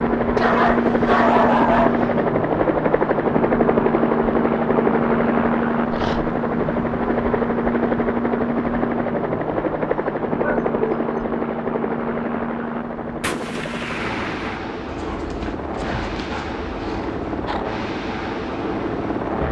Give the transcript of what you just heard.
(no speech)